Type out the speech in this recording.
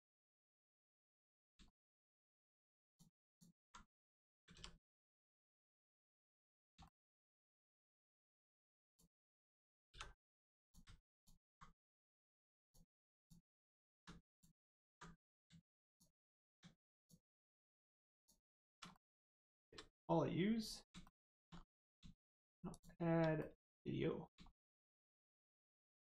All I use, add video.